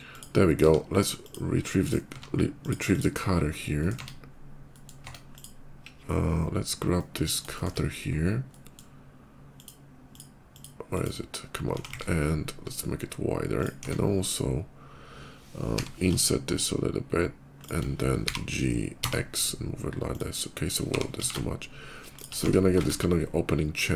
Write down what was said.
There we go. Let's retrieve the cutter here. Let's grab this cutter here. Where is it? Come on. And let's make it wider. And also inset this a little bit. And then GX and move it like this. Okay, so well, that's too much. So we're gonna get this kind of opening channel.